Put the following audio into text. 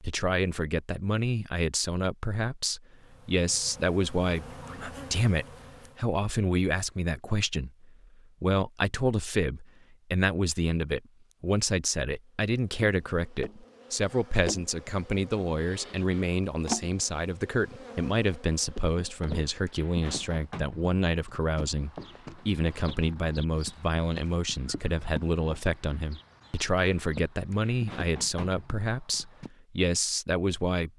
To try and forget that money I had sewn up, perhaps? Yes, that was why. Damn it. How often will you ask me that question? Well, I told a fib, and that was the end of it. Once I'd said it, I didn't care to correct it. Several peasants accompanied the lawyers and remained on the same side of the curtain. It might have been supposed from his Herculean strength that one night of carousing, even accompanied by the most violent emotions, could have had little effect on him. To try and forget that money I had sewn up, perhaps? Yes, that was why.